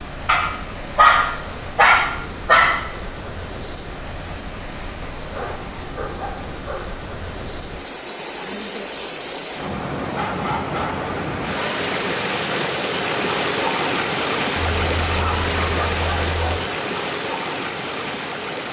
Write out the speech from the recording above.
(no speech)